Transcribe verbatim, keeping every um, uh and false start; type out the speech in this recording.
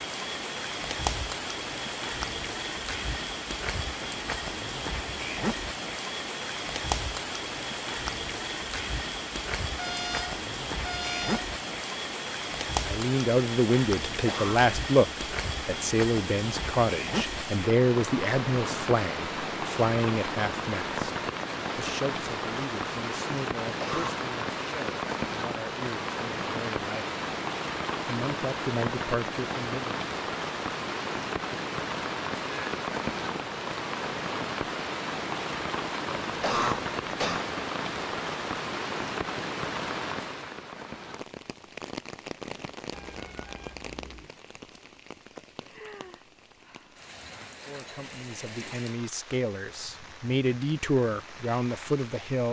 I leaned out of the window to take a last look at Sailor Ben's cottage, and there was the Admiral's flag, flying at half-mast. The shouts of the leaders in the snowball bursting into shells brought our ears into the very light. A month after my departure from Liverpool. Four companies of the enemy's scalers made a detour round the foot of the hill